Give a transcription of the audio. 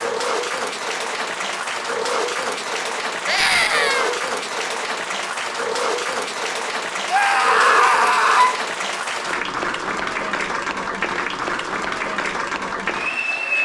(no speech)